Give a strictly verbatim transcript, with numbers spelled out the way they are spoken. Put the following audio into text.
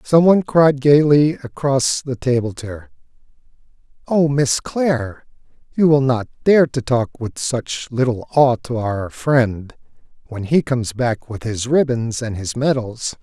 Someone cried gaily across the table to her. "Oh, Miss Clare, you will not dare to talk with such little awe to our friend when he comes back with his ribbons and his medals."